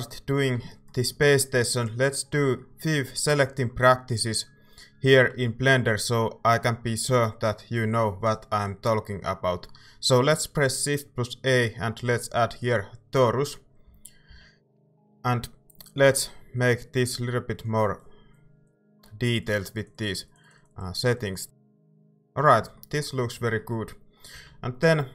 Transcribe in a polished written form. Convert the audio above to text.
doing this base station, let's do few selecting practices here in Blender so I can be sure that you know what I'm talking about. So let's press Shift+A and let's add here torus. And let's make this a little bit more detailed with these settings. Alright, this looks very good. And then